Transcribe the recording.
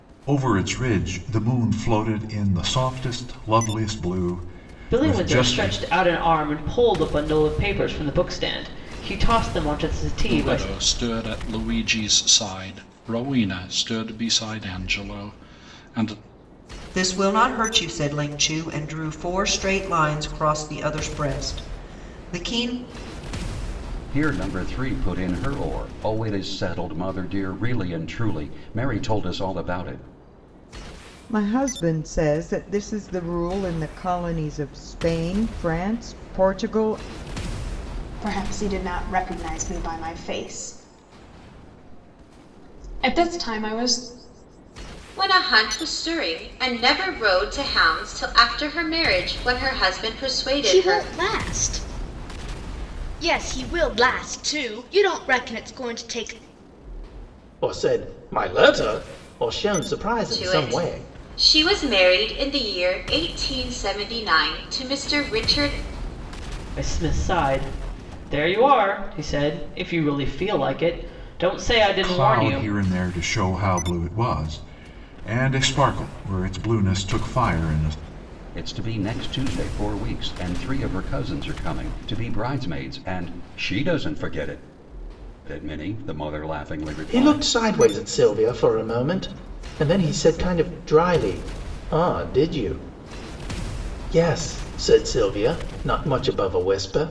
Over its ridge, the moon floated in the softest, loveliest blue. Billy went there, stretched out an arm, and pulled a bundle of papers from the bookstand. He tossed them onto the settee. Angelo stood at Luigi's side. Rowena stood beside Angelo, and... "This will not hurt you," said Ling Chu, and drew 4 straight lines across the other's breast. The keen... Here number 3 put in her oar. Oh, it is settled, mother dear, really and truly. Mary told us all about it. My husband says that this is the rule in the colonies of Spain, France, Portugal. Perhaps he did not recognize me by my face. At this time I was... When a hunt was stirring, and never rode to hounds till after her marriage, when her husband persuaded her... He won't last. Yes, he will last, too. You don't reckon it's going to take... Or said, my letter, or shown surprise in some way. She was married in the year 1879 to Mr. Richard... Smith sighed. There you are, he said, if you really feel like it. Don't say I didn't warn you. Here and there to show how blue it was, and a sparkle where its blueness took fire in it. It's to be next Tuesday, 4 weeks, and 3 of her cousins are coming to be bridesmaids, and she doesn't forget it. Did Minnie, the mother, laughingly replied. He looked sideways at Sylvia for a moment, and then he said kind of dryly, "Ah, did you?" "Yes," said Sylvia, not much above a whisper.